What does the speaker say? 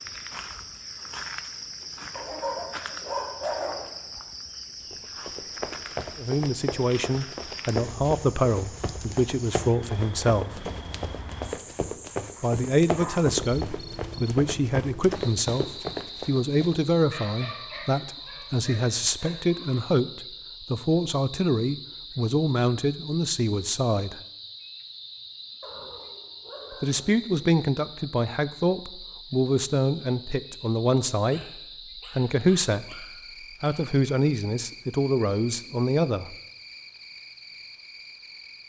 of whom the situation had not half the peril with which it was fraught for himself. By the aid of a telescope with which he had equipped himself, he was able to verify that, as he had suspected and hoped, the fort's artillery was all mounted on the seaward side. The dispute was being conducted by Hagthorpe, Wolverstone and Pitt on the one side, and Cahusac, out of whose uneasiness it all arose, on the other.